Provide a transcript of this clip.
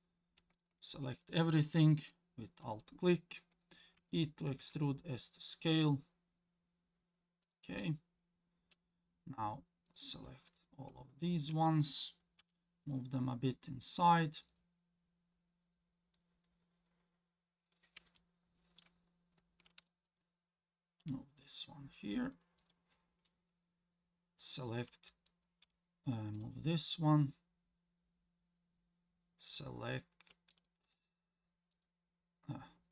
select everything with Alt click, E to extrude, S to scale. Okay, now select all of these ones, move them a bit inside. Move this one here. Select, move this one. Select,